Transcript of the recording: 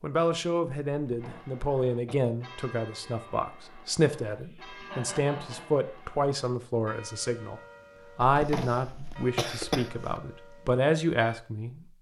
When Balashov had ended, Napoleon again took out his snuff box, sniffed at it, and stamped his foot twice on the floor as a signal. I did not wish to speak about it, but as you ask me,